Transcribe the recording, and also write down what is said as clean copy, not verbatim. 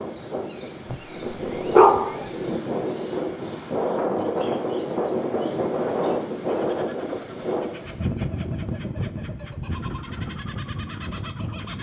(no speech)